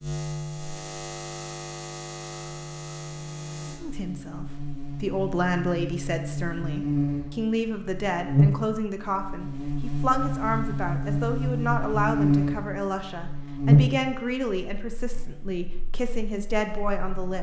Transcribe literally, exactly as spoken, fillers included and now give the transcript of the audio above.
Himself, the old landlady said sternly, taking leave of the dead and closing the coffin. He flung his arms about as though he would not allow them to cover Elisha, and began greedily and persistently kissing his dead boy on the lips.